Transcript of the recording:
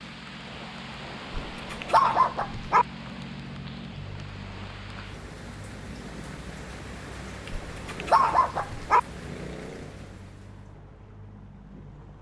(no speech)